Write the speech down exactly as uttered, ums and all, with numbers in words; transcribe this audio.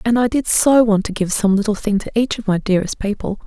And I did so want to give some little thing to each of my dearest people.